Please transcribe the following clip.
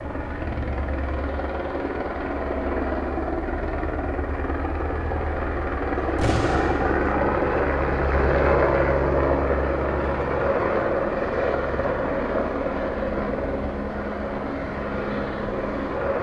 (no speech)